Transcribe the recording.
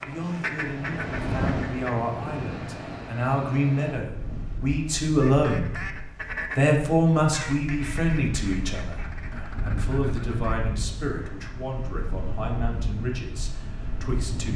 Beyond here we found we are our island, and our green meadow, we two alone. Therefore must we be friendly to each other, and full of the divining spirit which wandereth on high mountain ridges, twixt two